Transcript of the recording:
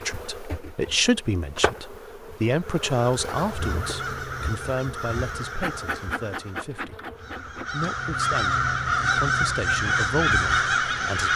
It should be mentioned, the Emperor Charles afterwards confirmed by letters patent in 1350, notwithstanding the contestation of Voldemort and his